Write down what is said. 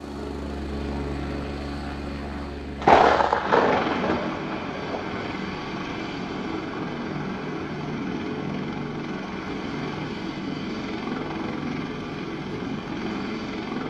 (no speech)